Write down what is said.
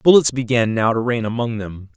Bullets began now to rain among them.